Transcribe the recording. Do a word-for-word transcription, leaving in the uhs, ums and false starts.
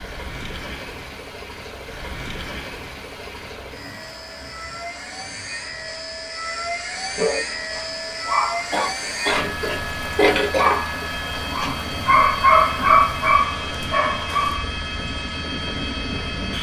(no speech)